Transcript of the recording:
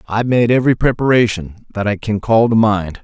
I've made every preparation that I can call to mind.